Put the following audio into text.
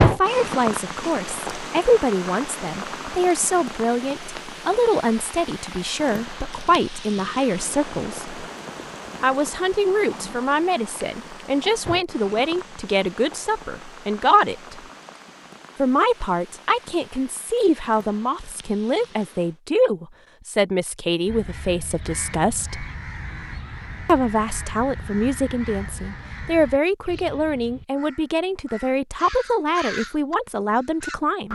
Fireflies, of course. Everybody wants them. They are so brilliant. A little unsteady, to be sure, but quite in the higher circles. I was hunting roots for my medicine, and just went to the wedding to get a good supper, and got it. For my part, I can't conceive how the moths can live as they do, said Miss Katy with a face of disgust. They have a vast talent for music and dancing. They are very quick at learning and would be getting to the very top of the ladder if we once allowed them to climb.